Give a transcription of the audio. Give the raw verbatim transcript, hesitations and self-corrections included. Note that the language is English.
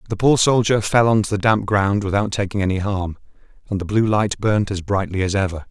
The poor soldier fell onto the damp ground without taking any harm, and the blue light burnt as brightly as ever.